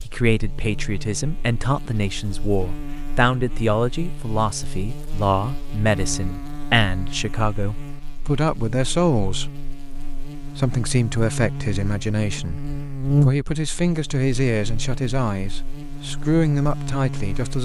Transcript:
He created patriotism and taught the nation's war, founded theology, philosophy, law, medicine, and Chicago. Put up with their souls. Something seemed to affect his imagination, for he put his fingers to his ears and shut his eyes, screwing them up tightly just as